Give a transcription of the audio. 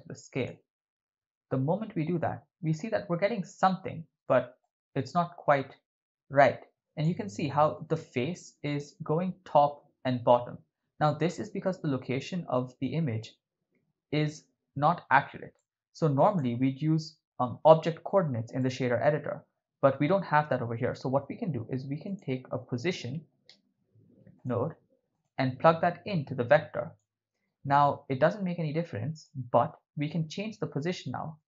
the scale. The moment we do that, we see that we're getting something, but it's not quite right. And you can see how the face is going top and bottom. Now this is because the location of the image is not accurate. So normally we'd use object coordinates in the shader editor, but we don't have that over here. So what we can do is we can take a position node and plug that into the vector. Now it doesn't make any difference, but we can change the position now